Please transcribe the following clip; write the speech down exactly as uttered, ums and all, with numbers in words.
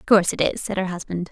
"Of course it is," said her husband.